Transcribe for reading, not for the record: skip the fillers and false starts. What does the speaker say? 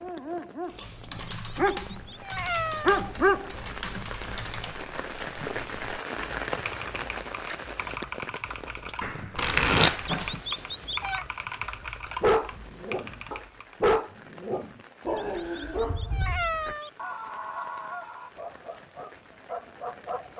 (no speech)